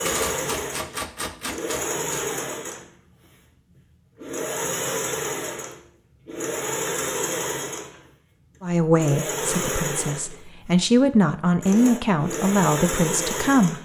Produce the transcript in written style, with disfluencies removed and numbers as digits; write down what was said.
"Fly away," said the princess, and she would not on any account allow the prince to come.